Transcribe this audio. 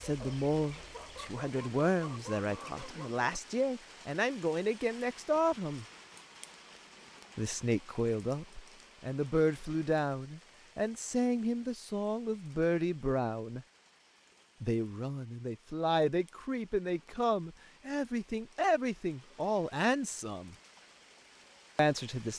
said the mole, 200 worms that I caught last year, and I'm going again next autumn. The snake coiled up, and the bird flew down, and sang him the song of Birdie Brown. They run and they fly, they creep and they come, everything, all and some. Answer to this